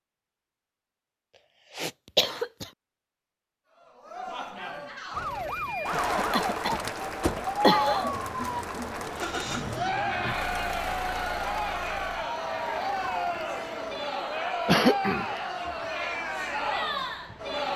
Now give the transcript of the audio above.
(no speech)